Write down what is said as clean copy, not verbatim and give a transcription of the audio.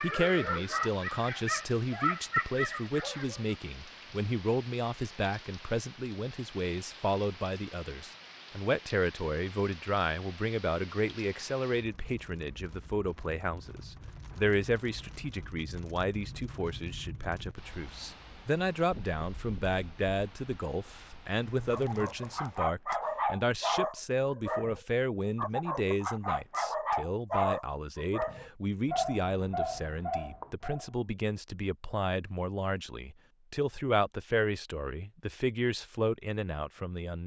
He carried me, still unconscious, till he reached the place for which he was making, when he rolled me off his back and presently went his ways, followed by the others. On wet territory, voted dry will bring about a greatly accelerated patronage of the photoplay houses. There is every strategic reason why these two forces should patch up a truce. Then I dropped down from Baghdad to the Gulf, and with other merchants embarked, and our ship sailed before a fair wind many days and nights, till, by Allah's aid, we reached the island of Serendib. The principle begins to be applied more largely, till throughout the fairy story the figures float in and out from the unknown.